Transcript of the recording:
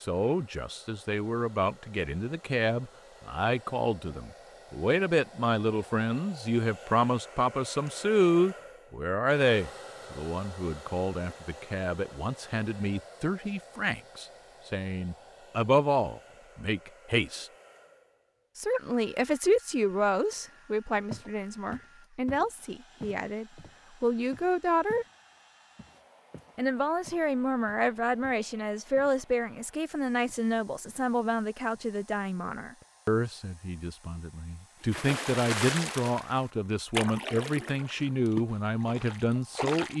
So, just as they were about to get into the cab, I called to them, "Wait a bit, my little friends. You have promised Papa some sous. Where are they?" The one who had called after the cab at once handed me 30 francs, saying, "Above all, make haste." "Certainly, if it suits you, Rose," replied Mr. Dinsmore. "And Elsie," he added, "will you go, daughter?" An involuntary murmur of admiration at his fearless bearing escaped from the knights and nobles assembled round the couch of the dying monarch. "Said he despondently, to think that I didn't draw out of this woman everything she knew when I might have done so